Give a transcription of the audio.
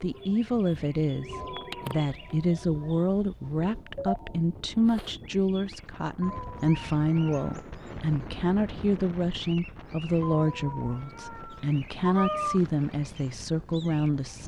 The evil of it is that it is a world wrapped up in too much jewelers' cotton and fine wool, and cannot hear the rushing of the larger worlds, and cannot see them as they circle round the sun.